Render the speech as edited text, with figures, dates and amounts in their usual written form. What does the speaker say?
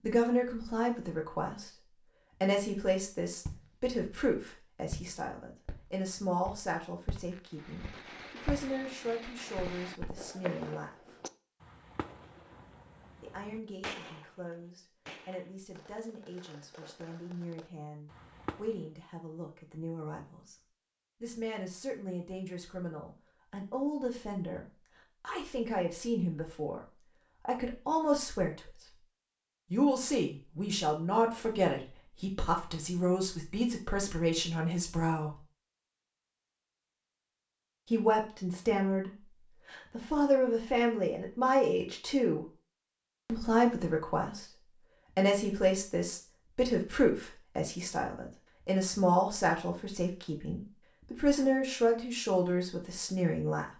The governor complied with the request, and as he placed this "bit of proof," as he styled it, in a small satchel for safe keeping, the prisoner shrugged his shoulders with a sneering laugh. The iron gate had been closed, and at least a dozen agents were standing near at hand, waiting to have a look at the new arrivals. "This man is certainly a dangerous criminal, an old offender. I think I have seen him before. I could almost swear to it." "You will see. We shall not forget it," he puffed as he rose with beads of perspiration on his brow. He wept and stammered. "The father of a family, and at my age, too." He complied with the request, and as he placed this "bit of proof," as he styled it, in a small satchel for safe keeping, the prisoner shrugged his shoulders with a sneering laugh.